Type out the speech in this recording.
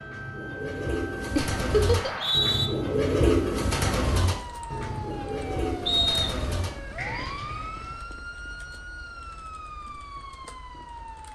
(no speech)